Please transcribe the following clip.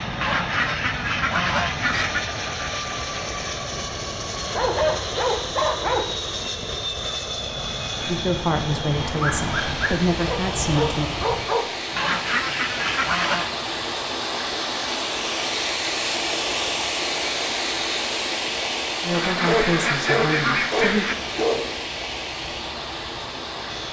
Her heart was ready to listen. They'd never had someone to... There were high places of waiting to reach.